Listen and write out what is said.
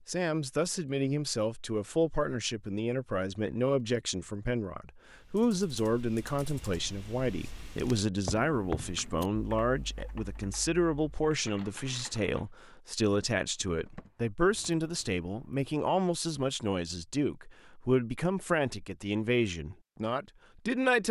Sams, thus admitting himself to a full partnership in the enterprise, met no objection from Penrod, who was absorbed in the contemplation of Whitey. It was a desirable fishbone, large, with a considerable portion of the fish's tail still attached to it. They burst into the stable, making almost as much noise as Duke, who had become frantic at the invasion. "Didn't I tell